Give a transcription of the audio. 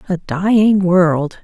A dying world.